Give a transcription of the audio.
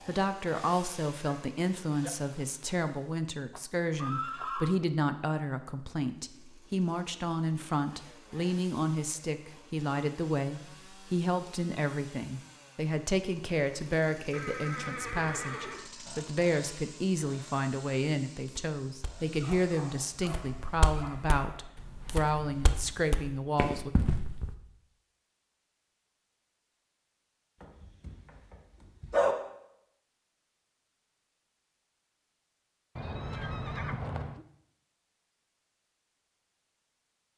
The doctor also felt the influence of his terrible winter excursion, but he did not utter a complaint. He marched on in front, leaning on his stick. He lighted the way. He helped in everything. They had taken care to barricade the entrance passage, but the bears could easily find a way in if they chose. They could hear them distinctly prowling about, growling and scraping the walls with